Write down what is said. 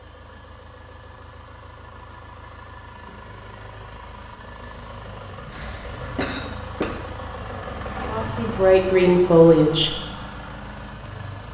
Glossy bright green foliage.